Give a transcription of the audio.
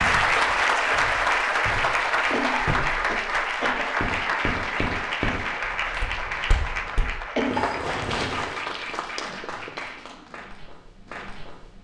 (no speech)